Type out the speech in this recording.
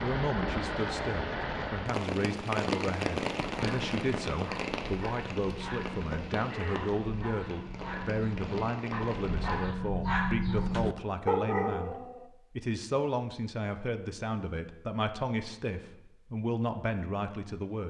For a moment she stood still, her hands raised high above her head, and as she did so, the white robe slipped from her down to her golden girdle, bearing the blinding loveliness of her form. Shriek doth halt like a lame man. It is so long since I have heard the sound of it, that my tongue is stiff, and will not bend rightly to the word.